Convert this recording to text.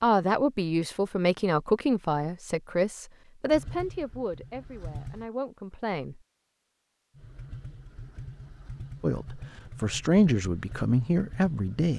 "Ah, that would be useful for making our cooking fire," said Chris. "But there's plenty of wood everywhere, and I won't complain." For strangers would be coming here every day.